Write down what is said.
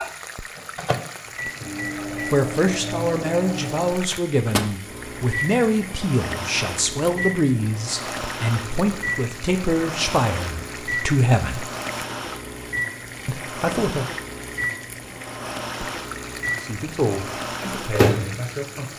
Where first our marriage vows were given, with merry peal shall swell the breeze, and point with taper spire to heaven. I thought that. See if it's all.